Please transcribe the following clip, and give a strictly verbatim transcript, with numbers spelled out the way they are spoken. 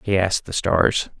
he asked the stars.